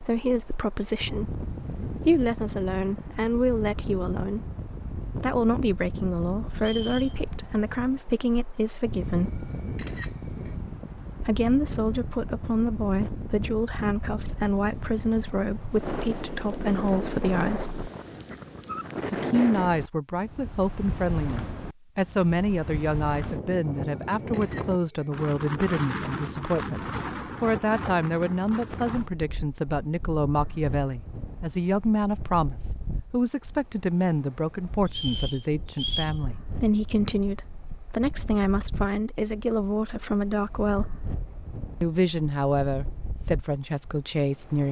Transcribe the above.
So here's the proposition. You let us alone, and we'll let you alone. That will not be breaking the law, for it is already picked, and the crime of picking it is forgiven. Again the soldier put upon the boy the jewelled handcuffs and white prisoner's robe with the peaked top and holes for the eyes. The keen eyes were bright with hope and friendliness, as so many other young eyes have been that have afterwards closed on the world in bitterness and disappointment. For at that time there were none but pleasant predictions about Niccolo Machiavelli, as a young man of promise, who was expected to mend the broken fortunes of his ancient family. Then he continued, "The next thing I must find is a gill of water from a dark well." "New vision, however," said Francesco Cei, sneering.